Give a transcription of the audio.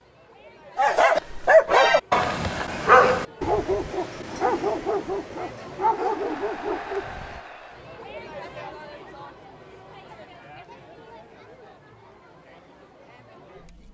(no speech)